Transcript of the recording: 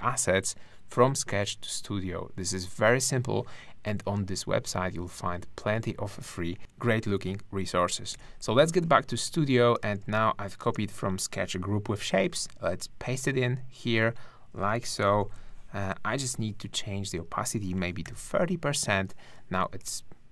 assets from Sketch to Studio. This is very simple, and on this website you'll find plenty of free, great looking resources. So let's get back to Studio, and now I've copied from Sketch a group with shapes. Let's paste it in here like so. I just need to change the opacity maybe to 30%. Now it's